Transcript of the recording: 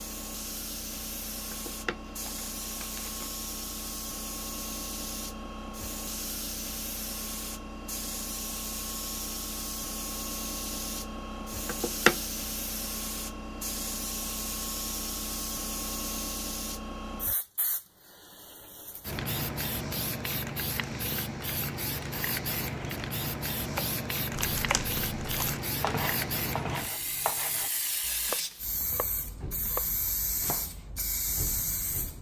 (no speech)